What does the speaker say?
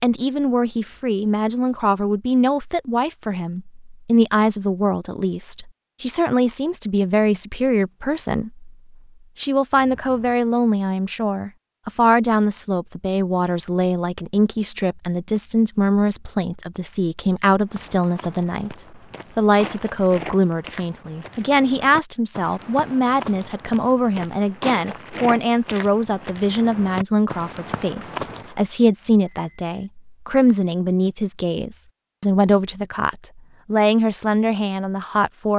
and even were he free, Magdalen Crawford would be no fit wife for him, in the eyes of the world at least. She certainly seems to be a very superior person. She will find the cove very lonely, I am sure." Afar down the slope the bay waters lay like an inky strip, and the distant murmurous plaint of the sea came out of the stillness of the night. The lights of the cove glimmered faintly. Again he asked himself what madness had come over him, and again for an answer rose up the vision of Magdalen Crawford's face, as he had seen it that day, crimsoning beneath his gaze, and went over to the cot, laying her slender hand on the hot forehead